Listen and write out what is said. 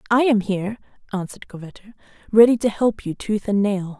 "I am here," answered Corvetto, "ready to help you tooth and nail."